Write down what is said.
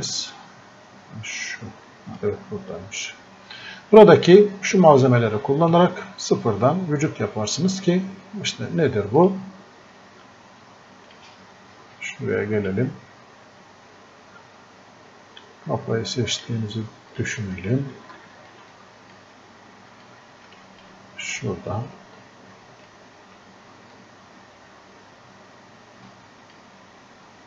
Şu. Evet, buradaymış. Buradaki şu malzemeleri kullanarak sıfırdan vücut yaparsınız ki işte nedir bu? Şuraya gelelim. Kafayı seçtiğimizi düşünelim. Şurada.